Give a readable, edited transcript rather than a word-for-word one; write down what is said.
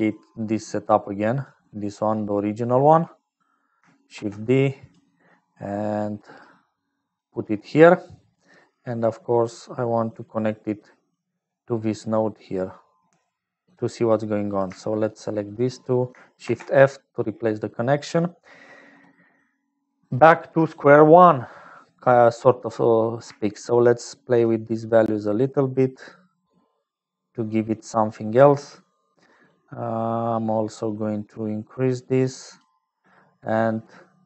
hit this setup again, this one, the original one, Shift D, and put it here. And of course I want to connect it to this node here to see what's going on. So let's select these two, Shift F to replace the connection. Back to square one, sort of speak. So let's play with these values a little bit to give it something else. I'm also going to increase this, and